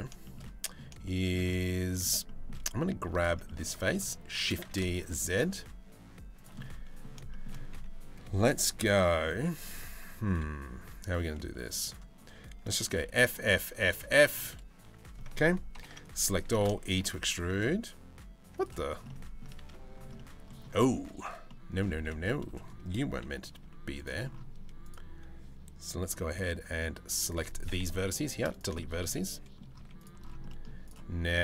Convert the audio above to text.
is I'm going to grab this face, Shift D, Z. Let's go. How are we going to do this? Let's just go F, F, F, F. Okay. Select all, E to extrude. What the? Oh. No, no, no, no. You weren't meant to be there. So let's go ahead and select these vertices here. Delete vertices. Now